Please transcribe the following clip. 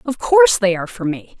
Of course they are for me.